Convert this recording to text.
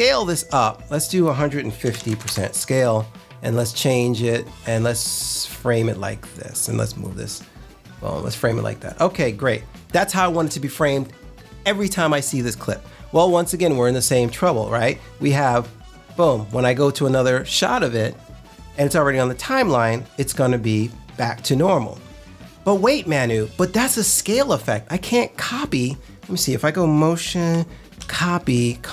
scale this up. Let's do 150% scale, and let's change it, and let's frame it like this, and let's move this. Well, let's frame it like that. Okay, great. That's how I want it to be framed every time I see this clip. Well, once again, we're in the same trouble, right? We have, boom, when I go to another shot of it, and it's already on the timeline, it's gonna be back to normal. But wait, Manu, but that's a scale effect. I can't copy. Let me see, if I go motion, copy,